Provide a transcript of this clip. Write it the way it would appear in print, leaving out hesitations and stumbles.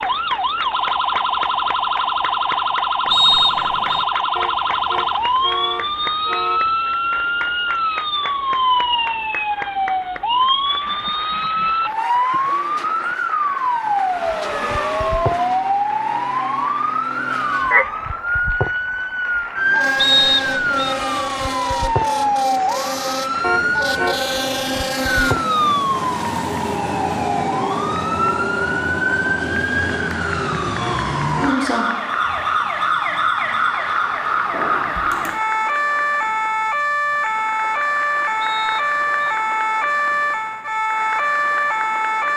(no speech)